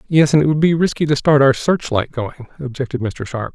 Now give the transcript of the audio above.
Yes, and it would be risky to start our searchlight going, objected Mr. Sharp.